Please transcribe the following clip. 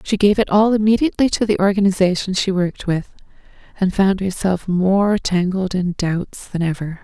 She gave it all immediately to the organization she worked with, and found herself more tangled in doubts than ever.